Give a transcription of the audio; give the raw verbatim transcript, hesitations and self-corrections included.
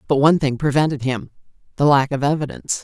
But one thing prevented him: the lack of evidence.